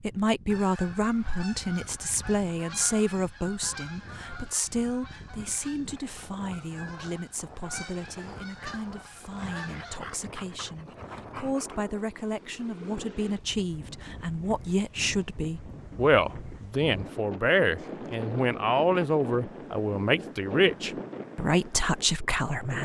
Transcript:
It might be rather rampant in its display and savour of boasting, but still they seem to defy the old limits of possibility in a kind of fine intoxication, caused by the recollection of what had been achieved and what yet should be. Well, then forbear, and when all is over, I will make thee rich. Bright touch of colour, man.